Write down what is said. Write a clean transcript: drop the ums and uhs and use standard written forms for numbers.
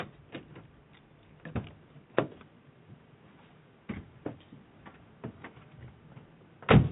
(no speech)